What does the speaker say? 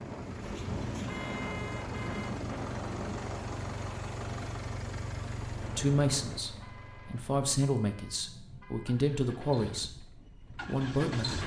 2 masons and 5 sandal makers were condemned to the quarries. 1 boatman